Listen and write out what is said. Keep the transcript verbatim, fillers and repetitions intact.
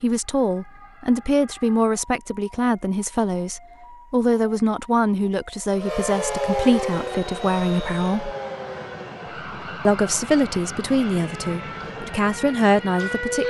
He was tall, and appeared to be more respectably clad than his fellows, although there was not one who looked as though he possessed a complete outfit of wearing apparel. Log of civilities between the other two, but Catherine heard neither the particular